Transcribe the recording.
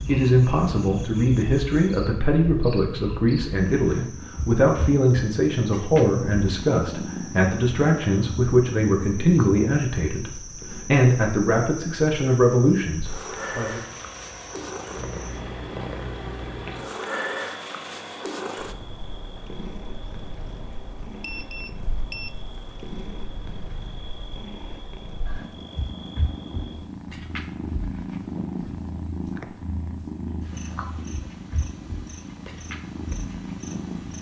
It is impossible to read the history of the petty republics of Greece and Italy without feeling sensations of horror and disgust at the distractions with which they were continually agitated, and at the rapid succession of revolutions.